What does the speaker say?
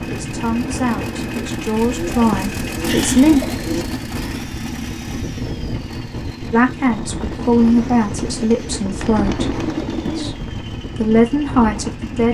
its tongues out, its jaws dry, its limbs. Black ants were crawling about its lips and throat. The leaden height of the dead